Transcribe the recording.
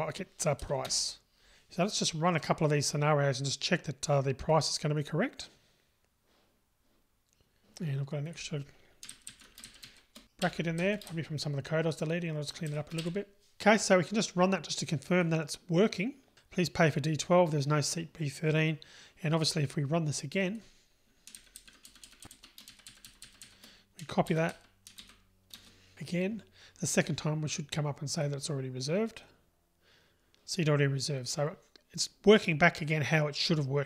market price. So let's just run a couple of these scenarios and just check that the price is going to be correct. And I've got an extra bracket in there, probably from some of the code I was deleting, and I'll just clean it up a little bit. Okay, so we can just run that just to confirm that it's working. Please pay for D12, there's no seat B13. And obviously if we run this again, we copy that again. The second time we should come up and say that it's already reserved. Seat already reserved. So it's working back again how it should have worked.